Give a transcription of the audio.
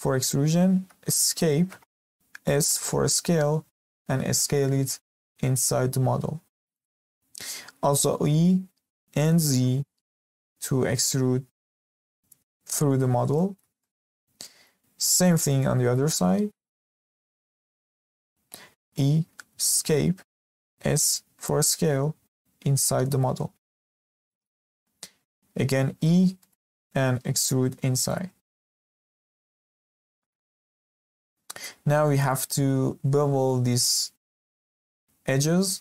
for extrusion, escape, S for scale, and scale it inside the model. Also E and Z to extrude through the model. Same thing on the other side. E, escape, S for scale inside the model. Again E and extrude inside. Now we have to bevel these edges